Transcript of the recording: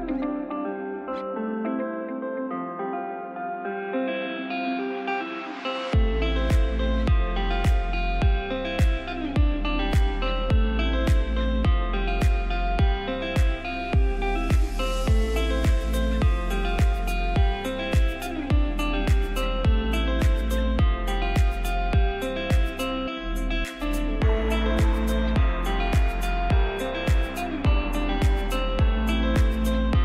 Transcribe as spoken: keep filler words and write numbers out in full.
(no speech)